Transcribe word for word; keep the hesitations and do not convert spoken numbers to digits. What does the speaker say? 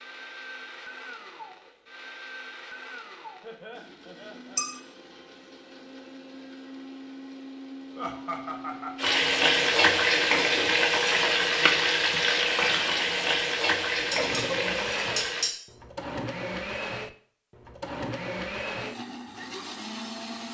(no speech)